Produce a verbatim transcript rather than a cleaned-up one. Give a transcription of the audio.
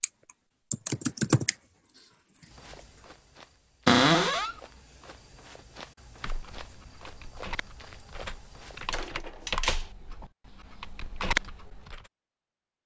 (no speech)